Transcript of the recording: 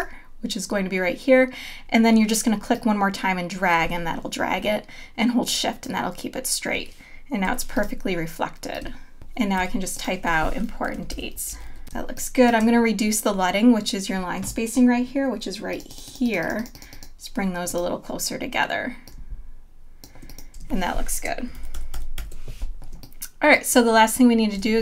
which is going to be right here, and then you're just going to click one more time and drag, and that'll drag it, and hold shift and that'll keep it straight. And now it's perfectly reflected. And now I can just type out important dates. That looks good. I'm going to reduce the leading, which is your line spacing right here, which is right here. Let's bring those a little closer together. And that looks good. All right, so the last thing we need to do